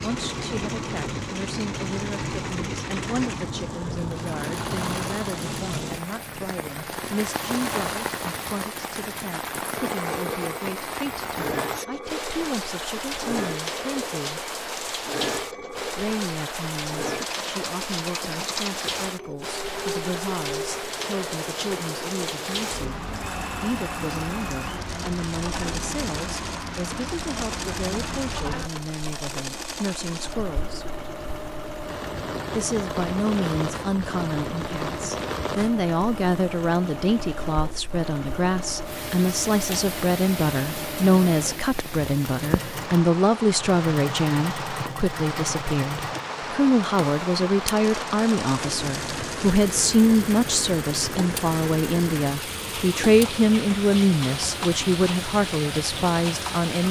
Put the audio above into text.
Once she had a cat nursing a litter of kittens, and one of the chickens in the yard, being rather deformed and not thriving, Miss G brought it and brought it to the cat, thinking it would be a great treat to her. "I take 2 lumps of chicken only, thank you." Rainy afternoons, she often worked on expensive articles for the bazaars held by the Children's League of Mercy. Edith was a member, and the money from the sales was given to help the very poor children in their neighborhood, nursing squirrels. This is by no means uncommon in cats. Then they all gathered around the dainty cloth spread on the grass, and the slices of bread and butter, known as cut bread and butter, and the lovely strawberry jam, quickly disappeared. Colonel Howard was a retired army officer who had seen much service in faraway India, betrayed him into a meanness which he would have heartily despised on any